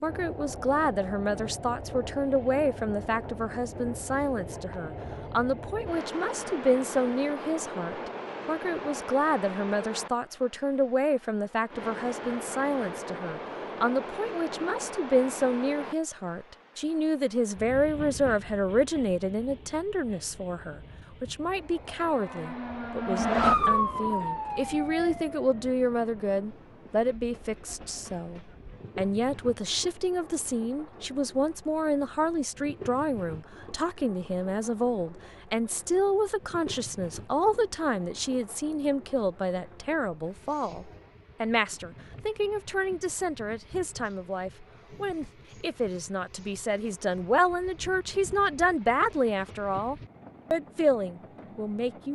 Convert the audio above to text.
Margaret was glad that her mother's thoughts were turned away from the fact of her husband's silence to her, on the point which must have been so near his heart. Margaret was glad that her mother's thoughts were turned away from the fact of her husband's silence to her, on the point which must have been so near his heart. She knew that his very reserve had originated in a tenderness for her, which might be cowardly, but was not unfeeling. If you really think it will do your mother good, let it be fixed so. And yet, with a shifting of the scene, she was once more in the Harley Street drawing-room, talking to him as of old, and still with a consciousness all the time that she had seen him killed by that terrible fall. And Master, thinking of turning dissenter at his time of life, when, if it is not to be said he's done well in the church, he's not done badly after all. Good feeling will make you